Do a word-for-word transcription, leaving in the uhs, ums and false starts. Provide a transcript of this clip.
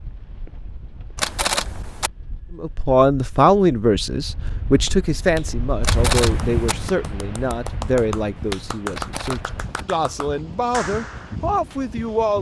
Upon the following verses, which took his fancy much, although they were certainly not very like those he was in search of. Jocelyn, bother, off with you all.